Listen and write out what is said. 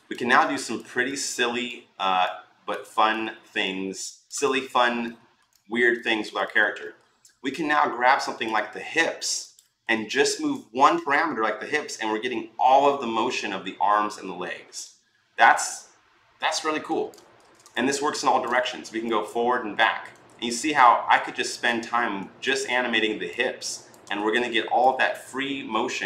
We can now do some pretty silly but fun things, silly, fun, weird things with our character. We can now grab something like the hips and just move one parameter like the hips, and we're getting all of the motion of the arms and the legs. That's really cool. And this works in all directions. We can go forward and back. And you see how I could just spend time just animating the hips, and we're going to get all of that free motion